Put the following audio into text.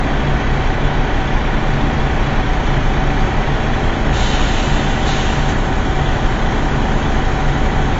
(no speech)